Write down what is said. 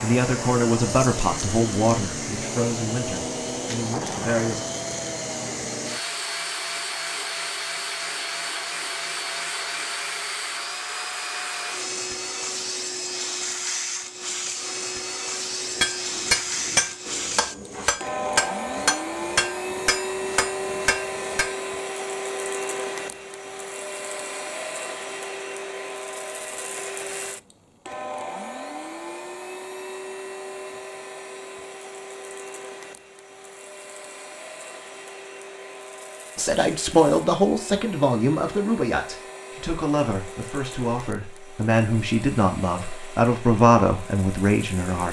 In the other corner was a butter pot to hold water, which froze in winter, and in which the various said I'd spoiled the whole second volume of the Rubaiyat. She took a lover, the first who offered, a man whom she did not love, out of bravado and with rage in her heart.